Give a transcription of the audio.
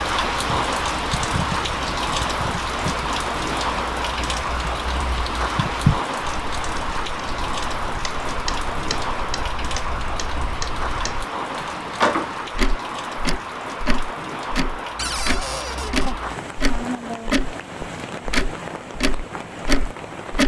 (no speech)